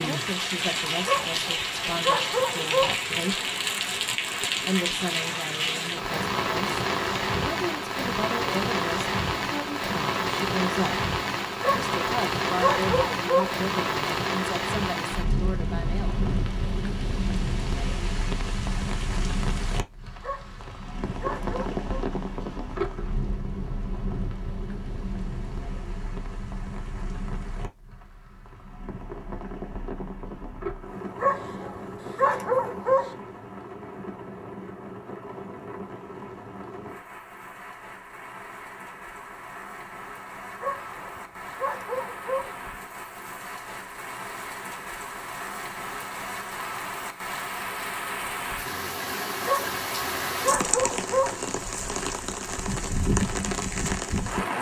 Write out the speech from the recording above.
think she's got the rest of us with bondage to sleep and with some anxiety and with restlessness. Whether it's for the better or the worse, every time she goes up. Mr. Pudge brought her over and walked over to me and said somebody sent an order by mail.